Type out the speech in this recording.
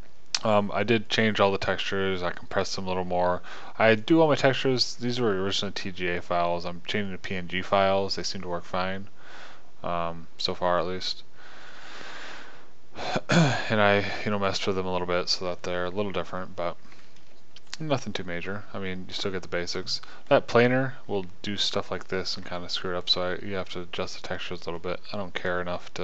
I did change all the textures. I compressed them a little more. I do all my textures. These were original TGA files. I'm changing to PNG files. They seem to work fine, so far at least. And I, messed with them a little bit so that they're a little different, but nothing too major. I mean, you still get the basics. That planer will do stuff like this and kind of screw it up, so you have to adjust the textures a little bit. I don't care enough to